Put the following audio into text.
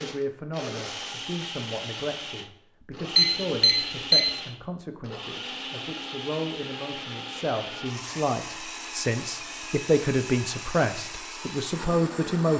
category of phenomena has been somewhat neglected because we saw in its effects and consequences of which the role in emotion itself seemed slight, since, if they could have been suppressed, it was supposed that emotion